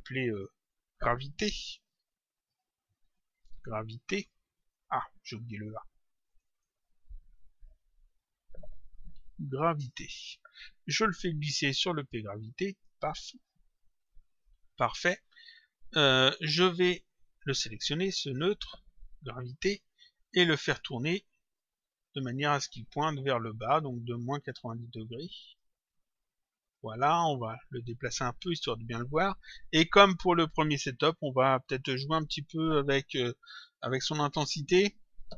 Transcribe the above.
appeler gravité. Gravité. Ah, j'ai oublié le A. Gravité. Je le fais glisser sur le P gravité. Paf. Parfait. Je vais le sélectionner, ce neutre, gravité, et le faire tourner de manière à ce qu'il pointe vers le bas, donc de moins 90 degrés. Voilà, on va le déplacer un peu, histoire de bien le voir. Et comme pour le premier setup, on va peut-être jouer un petit peu avec son intensité.